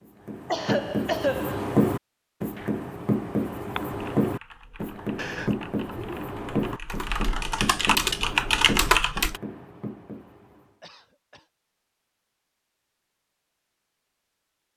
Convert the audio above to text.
(no speech)